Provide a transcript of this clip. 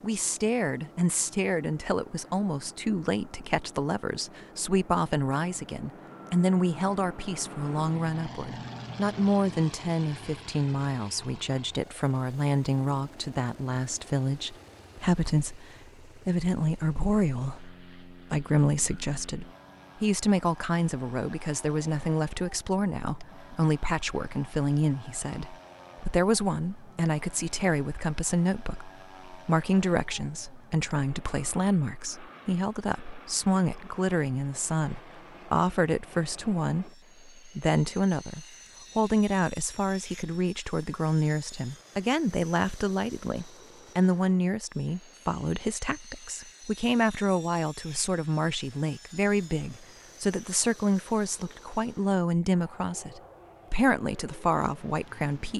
We stared and stared until it was almost too late to catch the levers, sweep off and rise again, and then we held our peace for a long run upward. Not more than 10 or 15 miles, we judged it from our landing rock to that last village. Habitants, evidently arboreal, I grimly suggested. He used to make all kinds of a row because there was nothing left to explore now. Only patchwork and filling in, he said. But there was one, and I could see Terry with compass and notebook, marking directions and trying to place landmarks. He held it up, swung it, glittering in the sun, offered it first to one, then to another, holding it out as far as he could reach toward the girl nearest him. Again, they laughed delightedly, and the one nearest me followed his tactics. We came after a while to a sort of marshy lake, very big, so that the circling forest looked quite low and dim across it, apparently to the far-off white-crowned peak